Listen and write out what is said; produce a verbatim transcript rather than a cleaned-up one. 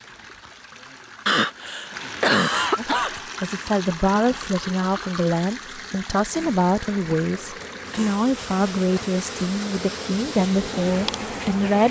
As he felt the barrel flitting out from the lamp and tossing about on the waves, and now in far greater esteem with the King than before, and read